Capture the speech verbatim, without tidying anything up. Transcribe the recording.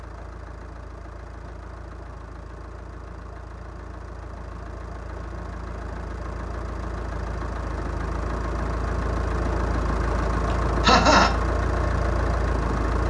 (no speech)